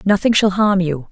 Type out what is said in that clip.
Nothing shall harm you.